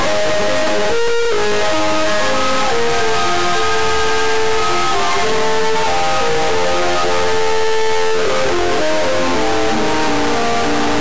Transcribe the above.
(no speech)